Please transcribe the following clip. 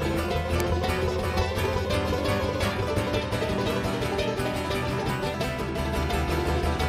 (no speech)